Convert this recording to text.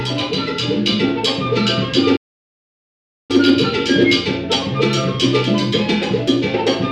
(no speech)